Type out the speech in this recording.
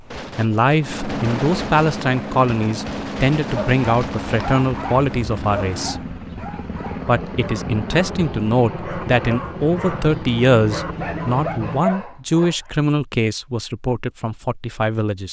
and life in those Palestine colonies tended to bring out the fraternal qualities of our race. But it is interesting to note that in over 30 years, not one Jewish criminal case was reported from 45 villages.